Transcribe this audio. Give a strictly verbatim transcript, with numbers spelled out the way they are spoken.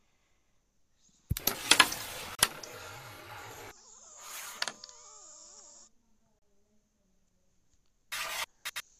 (no speech)